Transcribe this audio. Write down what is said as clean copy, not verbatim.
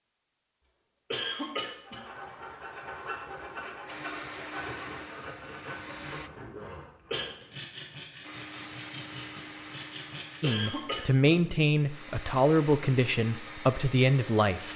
To maintain a tolerable condition up to the end of life.